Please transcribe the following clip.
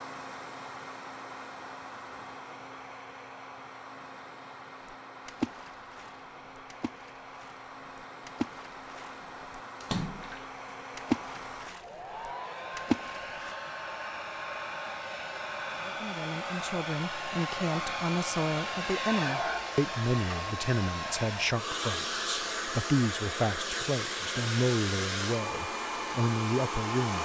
Women and children encamped on the soil of the enemy. Many of the tenements had shark fronts, but these were fast closed and moldering away. Only the upper room